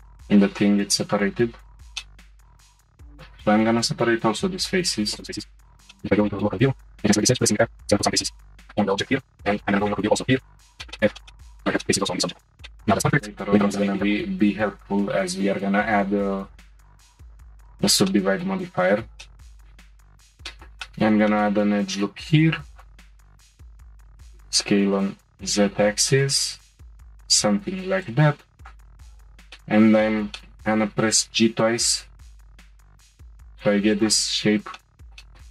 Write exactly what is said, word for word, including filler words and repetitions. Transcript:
and the thing gets separated. So I'm gonna separate also these faces. If I go into local view, I can select placing some faces on the object here, and I'm going to view also here. And I have faces also on the subject. Now that's perfect. Later on, it's gonna be, be helpful as we are gonna add uh, a subdivide modifier. I'm gonna add an edge loop here, scale on Z-axis, something like that, and I'm gonna press G twice so I get this shape